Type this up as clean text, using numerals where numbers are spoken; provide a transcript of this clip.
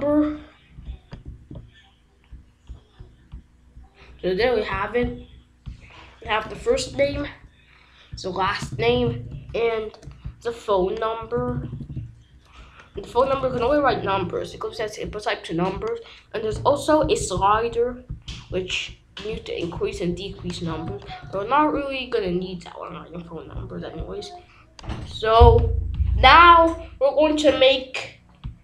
So there we have it. We have the first name, the last name, and the phone number. And the phone number can only write numbers. It goes as input type to numbers. And there's also a slider which you need to increase and decrease numbers. But we're not really gonna need that one on your phone numbers anyways. So now we're going to make